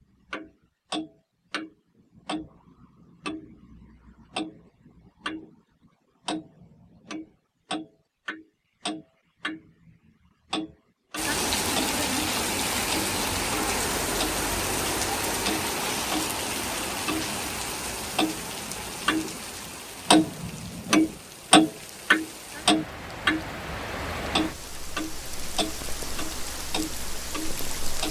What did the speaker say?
(no speech)